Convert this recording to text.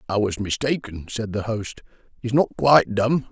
"I was mistaken," said the host. "He's not quite dumb.